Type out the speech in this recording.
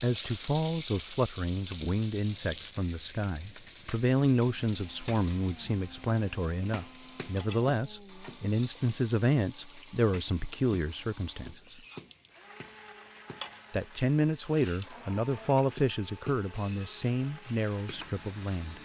As to falls or flutterings of winged insects from the sky, prevailing notions of swarming would seem explanatory enough. Nevertheless, in instances of ants, there are some peculiar circumstances. That 10 minutes later, another fall of fishes occurred upon this same narrow strip of land.